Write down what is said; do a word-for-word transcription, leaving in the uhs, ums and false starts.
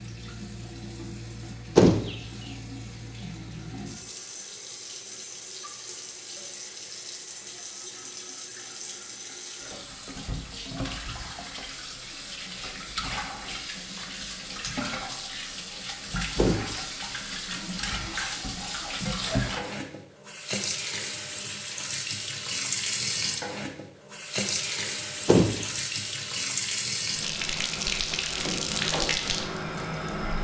(no speech)